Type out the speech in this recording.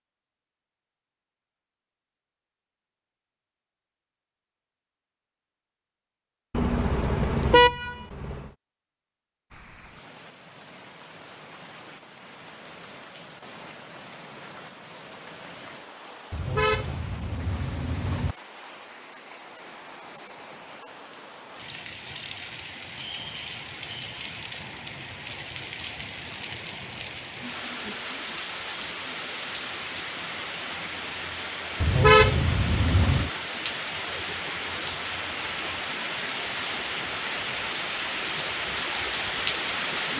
(no speech)